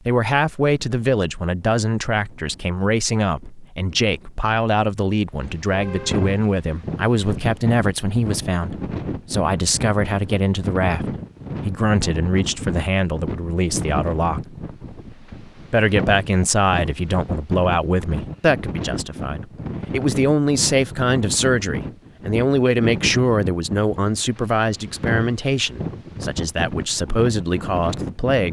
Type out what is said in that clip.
They were halfway to the village when a dozen tractors came racing up, and Jake piled out of the lead one to drag the two in with him. I was with Captain Everts when he was found, so I discovered how to get into the raft. He grunted and reached for the handle that would release the outer lock. Better get back inside if you don't want to blow out with me. That could be justified. It was the only safe kind of surgery, and the only way to make sure there was no unsupervised experimentation, such as that which supposedly caused the plague.